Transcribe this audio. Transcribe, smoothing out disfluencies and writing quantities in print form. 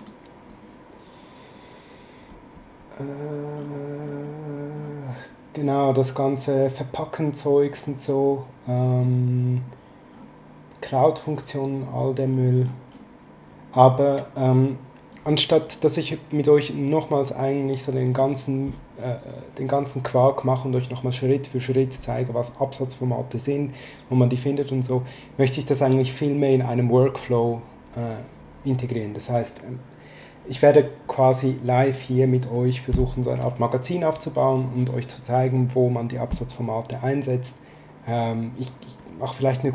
Genau, das ganze Verpacken-Zeugs und so, Cloud-Funktionen, all der Müll. Aber anstatt dass ich mit euch nochmals eigentlich so den ganzen Quark mache und euch nochmal Schritt für Schritt zeige, was Absatzformate sind, wo man die findet und so, möchte ich das eigentlich viel mehr in einem Workflow integrieren. Das heißt, ich werde quasi live hier mit euch versuchen, so eine Art Magazin aufzubauen und euch zu zeigen, wo man die Absatzformate einsetzt. Ich mache vielleicht eine